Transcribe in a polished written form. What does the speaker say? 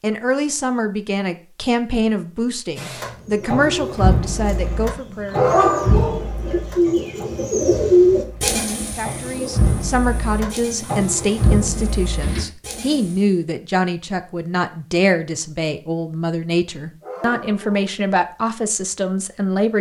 in early summer began a campaign of boosting. The commercial club decided that Gopher Prairie factories, summer cottages, and state institutions. He knew that Johnny Chuck would not dare disobey Old Mother Nature. Not information about office systems and labor